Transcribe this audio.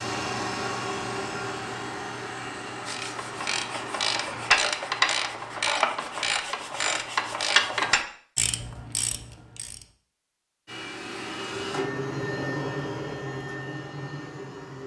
(no speech)